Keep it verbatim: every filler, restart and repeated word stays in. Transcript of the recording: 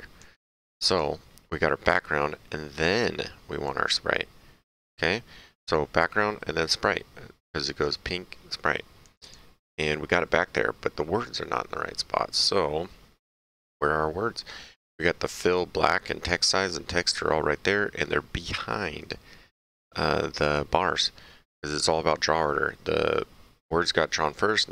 So we got our background, and then we want our sprite. Okay, so background and then sprite, because it goes pink sprite. And we got it back there, but the words are not in the right spot. So where are our words? We got the fill black and text size and text are all right there, and they're behind uh, the bars, because it's all about draw order. The words got drawn first,